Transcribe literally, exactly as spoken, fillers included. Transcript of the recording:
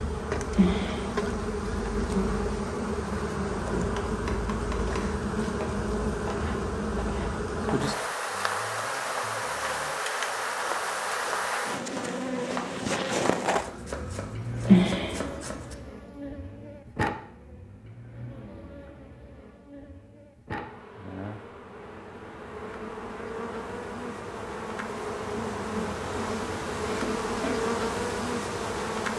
(no speech)